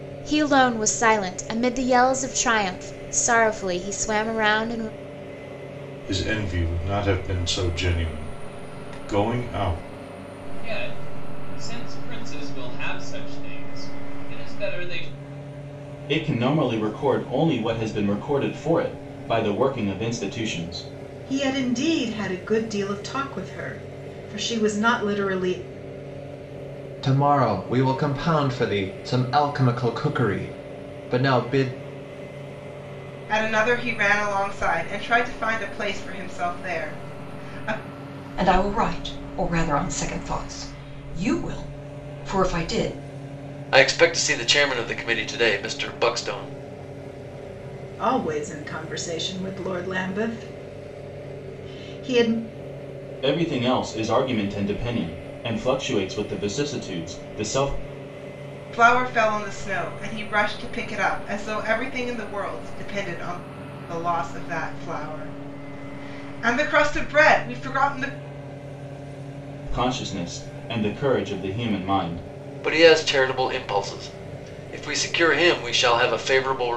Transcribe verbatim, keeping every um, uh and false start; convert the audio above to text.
He alone was silent amid the yells of triumph. Sorrowfully he swam around and... His envy would not have been so genuine. Going out. Yet, since princes will have such things, it is better they... It can normally record only what has been recorded for it by the working of institutions. He had indeed had a good deal of talk with her, for she was not literally... Tomorrow we will compound for thee some alchemical cookery, but now bid... At another he ran alongside and tried to find a place for himself there. A... And I will write, or rather on second thoughts. You will, for if I did... I expect to see the chairman of the committee today, Mister Buckstone. Always in conversation with Lord Lambeth. He had... Everything else is argument and opinion, and fluctuates with the vicissitudes, the self... Flower fell on the snow, and he rushed to pick it up, as though everything in the world depended on the loss of that flower. And the crust of bread! We've forgotten the... Consciousness, and the courage of the human mind. But he has charitable impulses. If we secure him, we shall have a favorable...